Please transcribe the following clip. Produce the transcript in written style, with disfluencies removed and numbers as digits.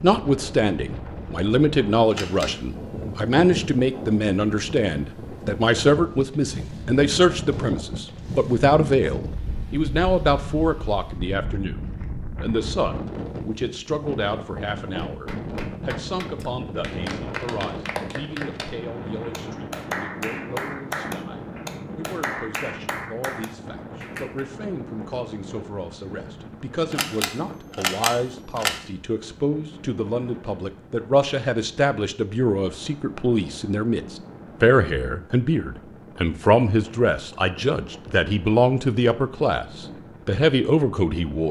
Notwithstanding my limited knowledge of Russian, I managed to make the men understand that my servant was missing, and they searched the premises, but without avail. It was now about 4 o'clock in the afternoon, and the sun, which had struggled out for half an hour, had sunk upon the hazy horizon, leaving a pale yellow streak in the great lowering sky. We were in possession of all these facts, but refrained from causing Sovorov's arrest, because it was not a wise policy to expose to the London public that Russia had established a bureau of secret police in their midst. Fair hair and beard, and from his dress I judged that he belonged to the upper class. The heavy overcoat he wore